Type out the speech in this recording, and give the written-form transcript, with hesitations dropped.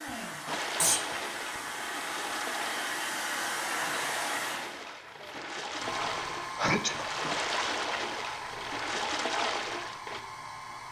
Halt!